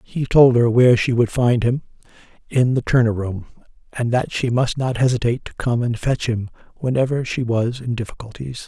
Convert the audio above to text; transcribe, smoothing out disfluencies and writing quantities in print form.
He told her where she would find him, in the Turner room, and that she must not hesitate to come and fetch him whenever she was in difficulties.